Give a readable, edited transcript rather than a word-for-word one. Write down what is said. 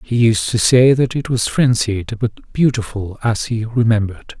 He used to say that it was frenzied but beautiful as he remembered.